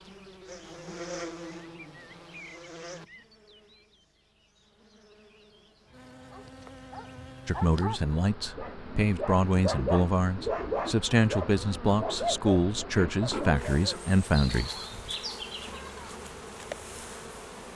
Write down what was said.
Electric motors and lights, paved broadways and boulevards, substantial business blocks, schools, churches, factories, and foundries.